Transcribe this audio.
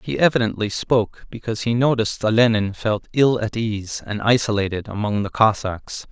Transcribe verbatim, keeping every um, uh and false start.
He evidently spoke because he noticed Olenin felt ill at ease and isolated among the Cossacks.